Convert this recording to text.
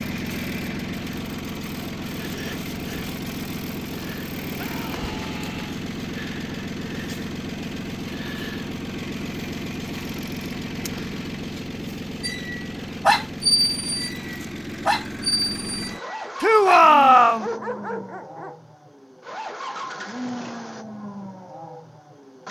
(no speech)